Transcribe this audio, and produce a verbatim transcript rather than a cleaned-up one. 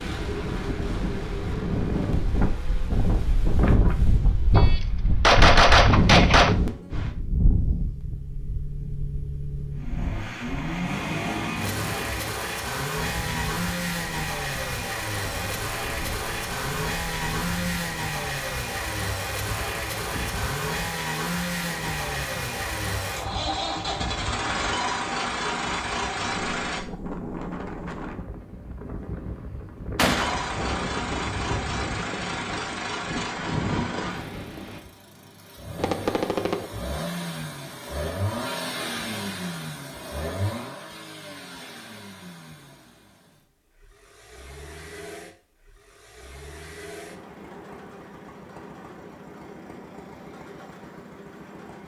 (no speech)